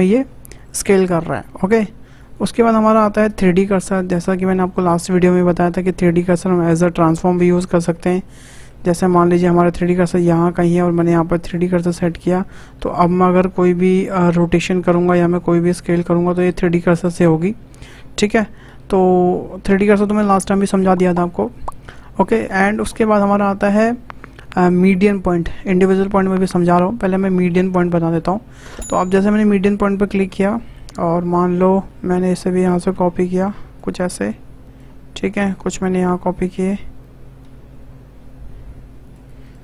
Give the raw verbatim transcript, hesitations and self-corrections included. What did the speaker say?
ये स्केल कर रहा है। ओके, उसके बाद हमारा आता है थ्री डी कर्सर। जैसा कि मैंने आपको लास्ट वीडियो में बताया था कि थ्री डी कर्सर हम एज अ ट्रांसफॉर्म भी यूज़ कर सकते हैं। जैसे मान लीजिए हमारा थ्री डी कर्सर यहाँ कहीं है और मैंने यहाँ पर थ्री डी कर्सर सेट किया, तो अब मैं अगर कोई भी रोटेशन करूँगा या मैं कोई भी स्केल करूँगा तो ये थ्री डी कर्सर से होगी। ठीक है, तो थ्री डी कर्सर तो मैं लास्ट टाइम भी समझा दिया था आपको। ओके, एंड उसके बाद हमारा आता है मीडियन पॉइंट। इंडिविजुअल पॉइंट में भी समझा रहा हूँ, पहले मैं मीडियन पॉइंट बता देता हूँ। तो अब जैसे मैंने मीडियन पॉइंट पर क्लिक किया और मान लो मैंने इसे भी यहाँ से कॉपी किया कुछ ऐसे। ठीक है, कुछ मैंने यहाँ कॉपी किए